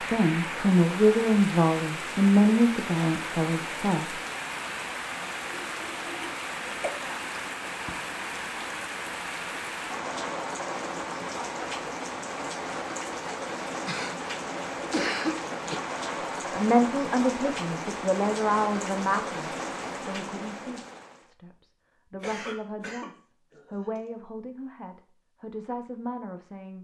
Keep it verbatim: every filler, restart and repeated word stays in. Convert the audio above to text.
Then came a withering volley, and many of the gallant fellows fell. A mental undertaking took the leisure hours of a matter, so he couldn't see steps, the rustle of her dress, her way of holding her head, her decisive manner of saying,